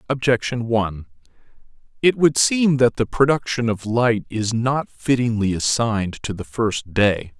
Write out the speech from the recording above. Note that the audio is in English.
Objection 1. It would seem that the production of light is not fittingly assigned to the first day.